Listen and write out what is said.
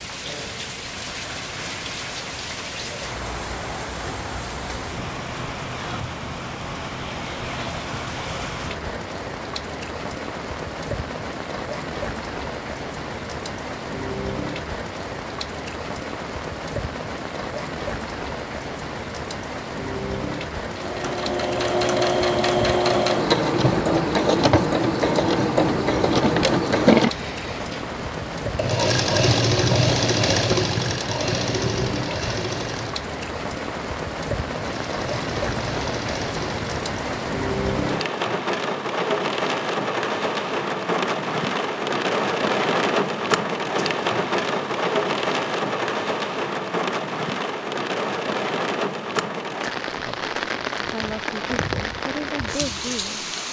What is a big deal?